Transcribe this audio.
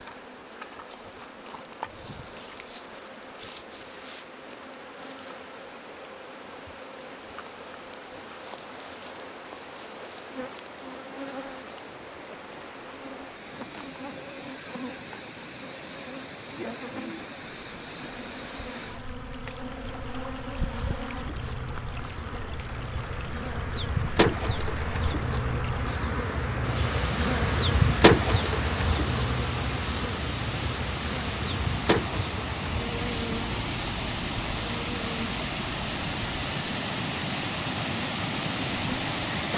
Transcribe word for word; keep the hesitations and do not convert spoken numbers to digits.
(no speech)